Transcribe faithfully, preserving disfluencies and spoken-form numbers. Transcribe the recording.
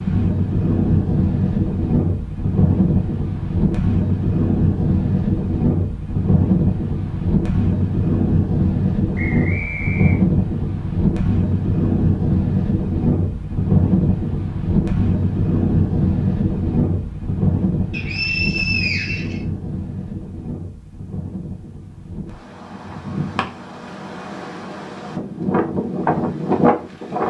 (no speech)